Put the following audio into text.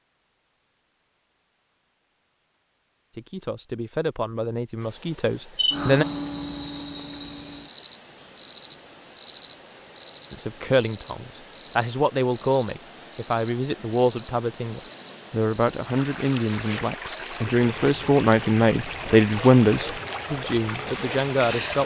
Iquitos to be fed upon by the native mosquitoes, and of curling tongs. That is what they will call me, if I revisit the walls of Tabatinga. There were about 100 Indians and blacks, and during the first fortnight in May, they did wonders. In June, at the Jangada shop